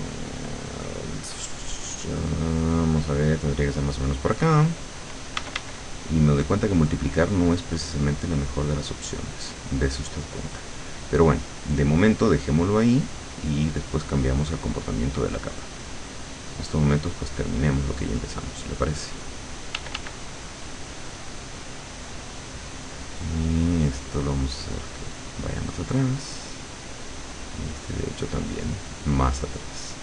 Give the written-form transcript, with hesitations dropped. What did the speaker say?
Vamos a ver, tendría que ser más o menos por acá. Y me doy cuenta que multiplicar no es precisamente la mejor de las opciones. Dese usted cuenta. Pero bueno, de momento dejémoslo ahí y después cambiamos el comportamiento de la capa. En estos momentos pues terminemos lo que ya empezamos, ¿le parece? Y esto lo vamos a hacer que vaya más atrás. Y este de hecho también más atrás.